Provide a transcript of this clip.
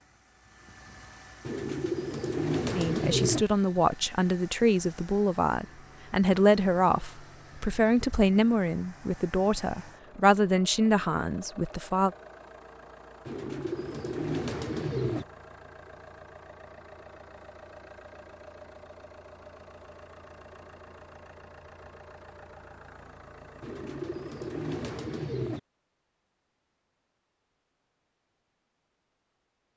As she stood on the watch under the trees of the boulevard, and had led her off, preferring to play Nemorin with the daughter rather than Schinderhannes with the father.